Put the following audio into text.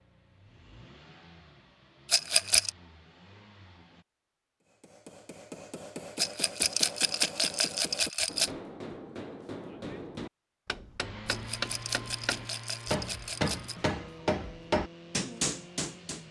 (no speech)